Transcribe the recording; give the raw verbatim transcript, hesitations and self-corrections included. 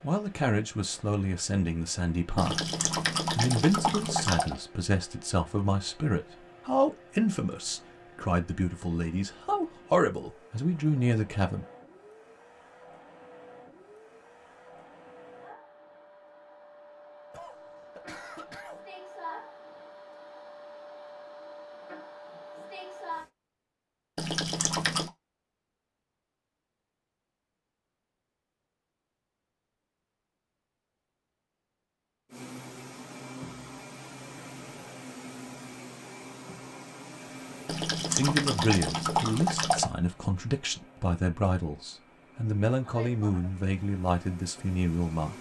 While the carriage was slowly ascending the sandy path, an invincible sadness possessed itself of my spirit. "How infamous!" cried the beautiful ladies. "How horrible!" As we drew near the cavern, singular brilliance, the least sign of contradiction, by their bridles, and the melancholy moon vaguely lighted this funereal march.